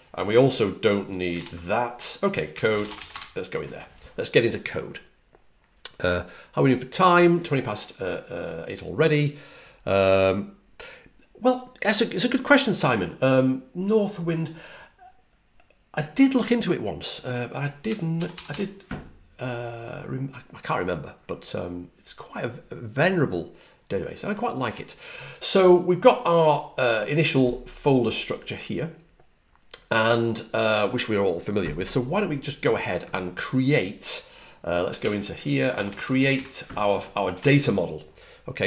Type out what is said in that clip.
And we also don't need that. Okay, code. Let's go in there. Let's get into code. How are we doing for time? 20 past 8 already. Well, it's a good question, Simon. Northwind. I did look into it once. I can't remember, but it's quite a venerable database, and I quite like it. So we've got our initial folder structure here, and which we're all familiar with. So why don't we just go ahead and create, let's go into here and create our data model. Okay,